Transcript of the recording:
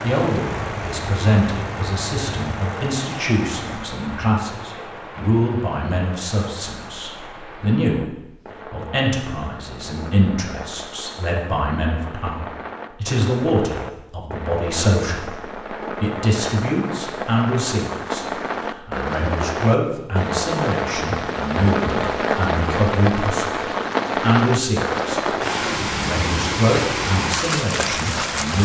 The order is presented as a system of institutions and classes ruled by men of substance. The new, of enterprises and interests led by men of power. It is the water of the body social. It distributes and receives, and renders growth and assimilation and movement and recovery possible, and receives, renders growth and assimilation